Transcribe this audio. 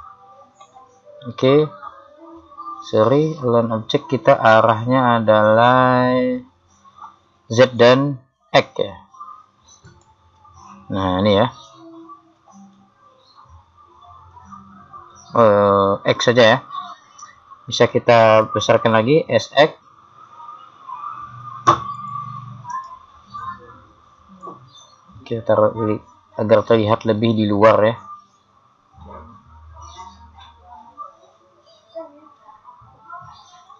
Oke, sorry, line object kita arahnya adalah Z dan X ya. Nah ini ya, X saja ya. Bisa kita besarkan lagi, SX. Kita taruh ini agar terlihat lebih di luar ya.